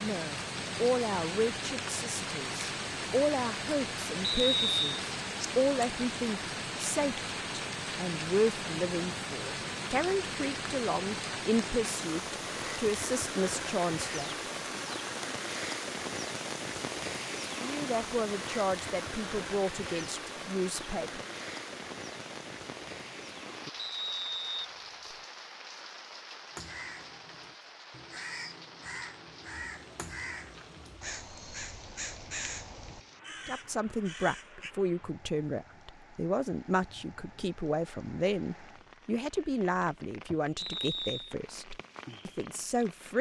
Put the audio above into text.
all our wretched sisters, all our hopes and purposes, all that we think sacred and worth living for. Karen creaked along in pursuit to assist Miss Chancellor. That was a charge that people brought against newspapers. Something broke before you could turn round. There wasn't much you could keep away from then. You had to be lively if you wanted to get there first. It's so free.